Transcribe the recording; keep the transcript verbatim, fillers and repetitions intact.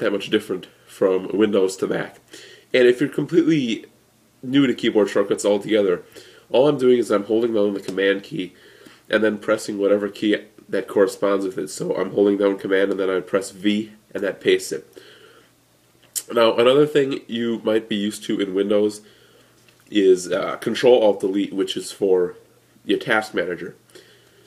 that much different from Windows to Mac. And if you're completely new to keyboard shortcuts altogether, all I'm doing is I'm holding down the Command key and then pressing whatever key that corresponds with it. So I'm holding down Command and then I press V and that pastes it. Now another thing you might be used to in Windows is uh, Control Alt Delete, which is for your task manager.